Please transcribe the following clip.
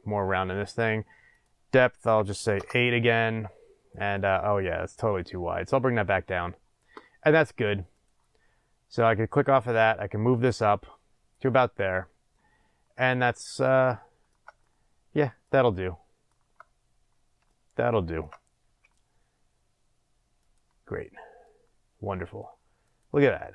more round in this thing. Depth, I'll just say 8 again. And, oh yeah, it's totally too wide. So I'll bring that back down. And that's good. So I can click off of that. I can move this up to about there. And that's, yeah, that'll do. That'll do. Great. Wonderful. Look at that.